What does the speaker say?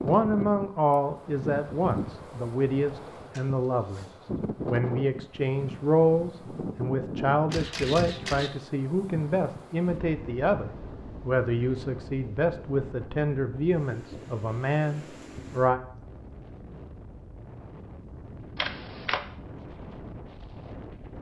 One among all is at once the wittiest and the loveliest. When we exchange roles, and with childish delight try to see who can best imitate the other, whether you succeed best with the tender vehemence of a man, or I.